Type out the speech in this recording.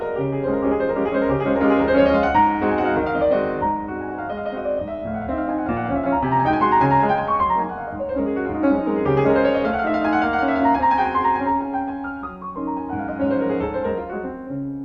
(no speech)